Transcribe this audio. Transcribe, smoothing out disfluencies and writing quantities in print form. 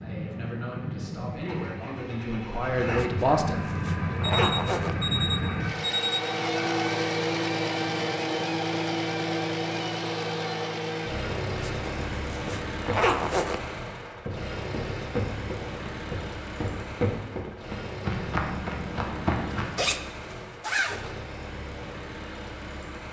I've never known him to stop anywhere longer than to inquire the way to Boston.